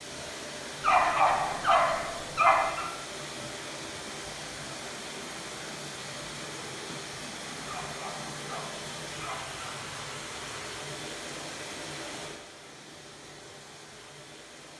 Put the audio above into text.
(no speech)